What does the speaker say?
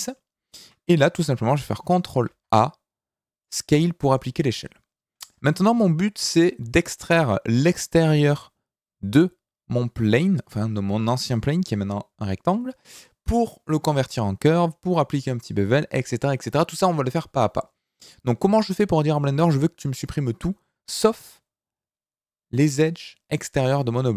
Et là, tout simplement, je vais faire CTRL-A, Scale pour appliquer l'échelle. Maintenant, mon but, c'est d'extraire l'extérieur de mon plane, enfin de mon ancien plane qui est maintenant un rectangle, pour le convertir en curve, pour appliquer un petit bevel, etc., etc. Tout ça, on va le faire pas à pas. Donc, comment je fais pour dire à Blender, je veux que tu me supprimes tout, sauf les edges extérieurs de mon objet.